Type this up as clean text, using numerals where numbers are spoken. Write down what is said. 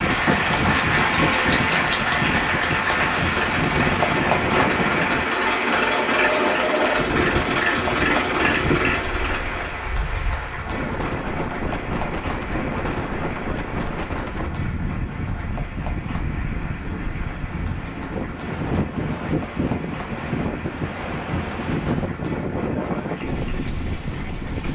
(no speech)